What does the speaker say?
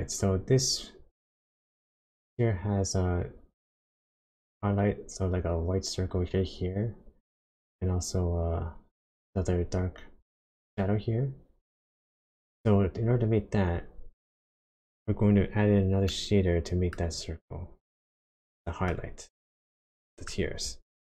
So this here has a highlight, so like a white circle right here, and also another dark shadow here. So in order to make that, we're going to add in another shader to make that circle, the highlight, the tears.